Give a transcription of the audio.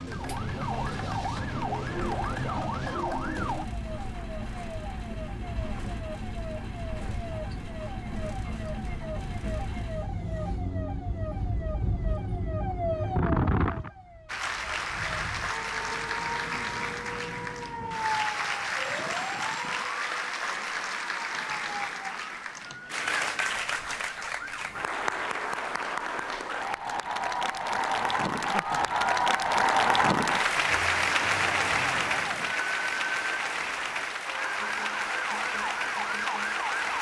(no speech)